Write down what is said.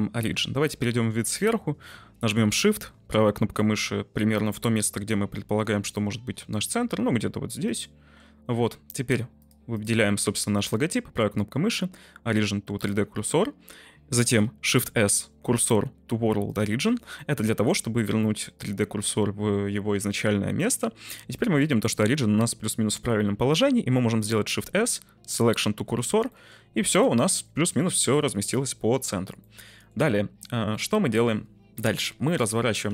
Origin. Давайте перейдем в вид сверху, нажмем Shift, правая кнопка мыши примерно в то место, где мы предполагаем, что может быть наш центр, ну где-то вот здесь. Вот, теперь выделяем, собственно, наш логотип, правая кнопка мыши, Origin to 3D курсор, затем Shift-S, курсор to World Origin. Это для того, чтобы вернуть 3D курсор в его изначальное место. И теперь мы видим то, что Origin у нас плюс-минус в правильном положении, и мы можем сделать Shift-S, Selection to курсор, и все, у нас плюс-минус все разместилось по центру. Далее, что мы делаем дальше? Мы разворачиваем